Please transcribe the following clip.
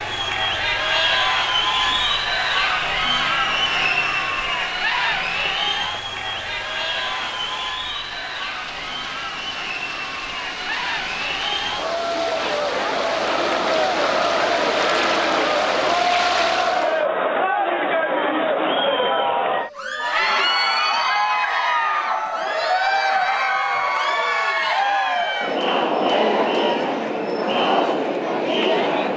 (no speech)